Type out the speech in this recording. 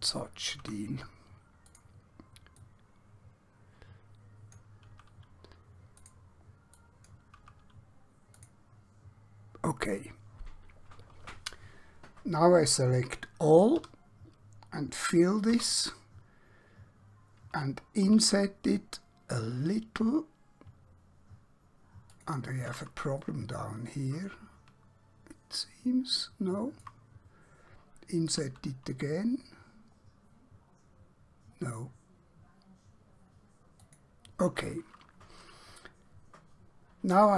touch Dean. Okay. Now I select all and fill this and inset it a little, and we have a problem down here, it seems. No. Inset it again. No. Okay. Now